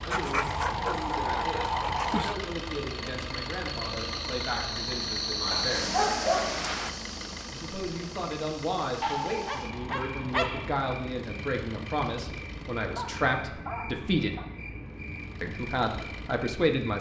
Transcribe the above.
Against my grandfather to play back his interest in my affairs. I suppose you thought it unwise to wait for the bluebird when you had beguiled me into breaking a promise, when I was trapped, defeated. I persuaded myself